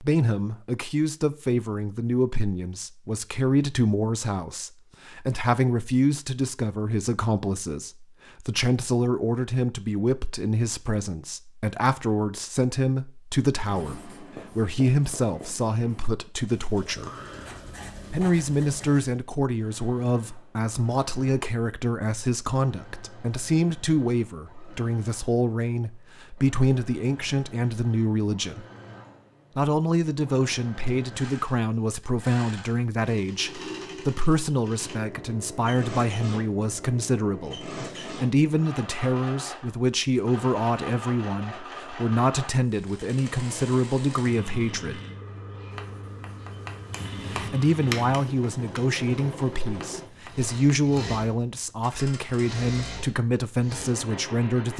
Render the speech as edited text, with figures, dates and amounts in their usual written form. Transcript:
Bainham, accused of favoring the new opinions, was carried to More's house, and having refused to discover his accomplices, the Chancellor ordered him to be whipped in his presence, and afterwards sent him to the Tower, where he himself saw him put to the torture. Henry's ministers and courtiers were of as motley a character as his conduct, and seemed to waver, during this whole reign, between the ancient and the new religion. Not only the devotion paid to the crown was profound during that age, the personal respect inspired by Henry was considerable, and even the terrors with which he overawed everyone were not attended with any considerable degree of hatred. And even while he was negotiating for peace, his usual violence often carried him to commit offenses which rendered the